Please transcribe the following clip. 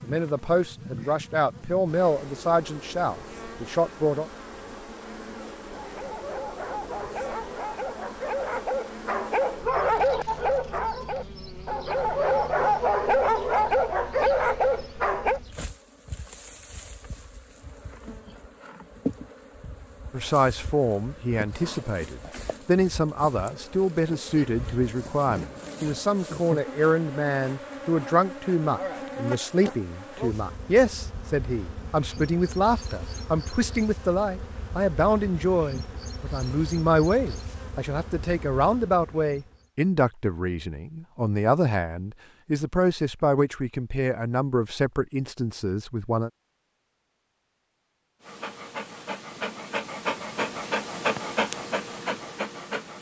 The men of the post had rushed out pell-mell at the sergeant's shout. The shot brought on. Precise form he anticipated, then in some other still better suited to his requirements. He was some corner errand man who had drunk too much and was sleeping too much. "Yes," said he, "I'm splitting with laughter, I'm twisting with delight, I abound in joy, but I'm losing my way. I shall have to take a roundabout way." Inductive reasoning, on the other hand, is the process by which we compare a number of separate instances with one another.